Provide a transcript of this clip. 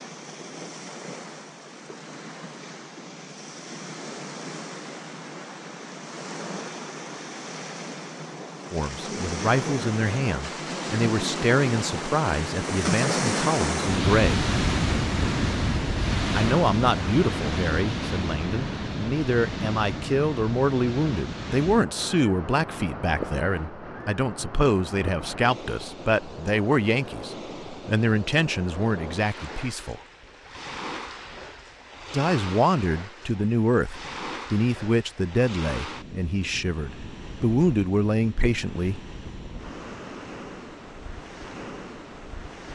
With rifles in their hand, and they were staring in surprise at the advancing columns in gray. "I know I'm not beautiful, Harry," said Langdon. "Neither am I killed or mortally wounded. They weren't Sioux or Blackfeet back there, and I don't suppose they'd have scalped us, but they were Yankees, and their intentions weren't exactly peaceful." His eyes wandered to the new earth, beneath which the dead lay, and he shivered. The wounded were laying patiently